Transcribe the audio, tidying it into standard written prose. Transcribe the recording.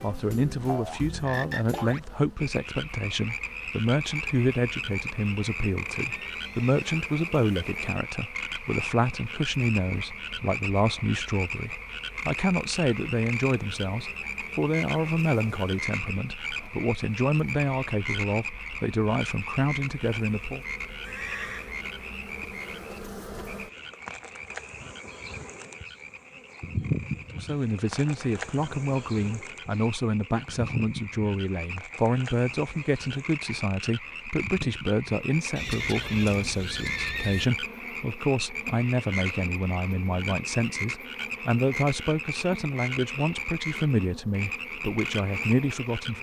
After an interval of futile and at length hopeless expectation, the merchant who had educated him was appealed to. The merchant was a bow-legged character, with a flat and cushiony nose, like the last new strawberry. I cannot say that they enjoyed themselves, for they are of a melancholy temperament, but what enjoyment they are capable of, they derive from crowding together in the port. Also in the vicinity of Clerkenwell Green, and also in the back settlements of Drury Lane, foreign birds often get into good society, but British birds are inseparable from low associates. Occasion, of course, I never make any when I am in my right senses, and that I spoke a certain language once pretty familiar to me, but which I have nearly forgotten.